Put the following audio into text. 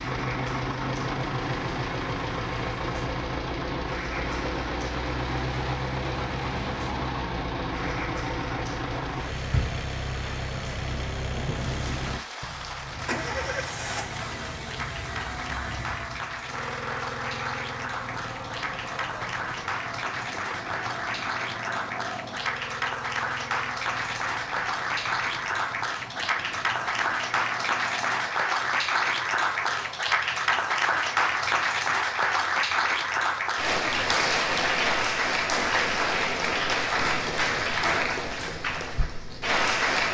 (no speech)